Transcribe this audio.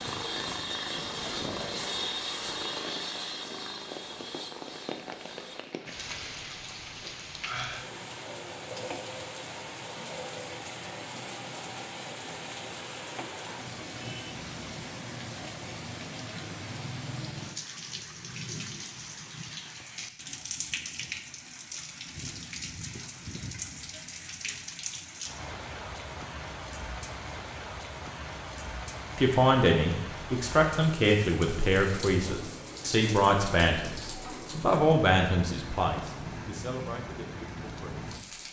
If you find any, extract them carefully with a pair of tweezers. See Bright's Bantams. Above all bantams is plate, to celebrate the defeat of the crew.